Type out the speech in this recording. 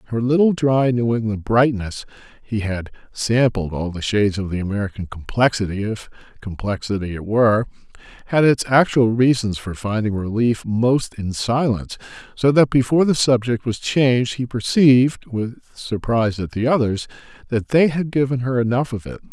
her little dry New England brightness. He had sampled all the shades of the American complexity, if complexity it were, had its actual reasons for finding relief most in silence, so that before the subject was changed, he perceived, with surprise at the others, that they had given her enough of it,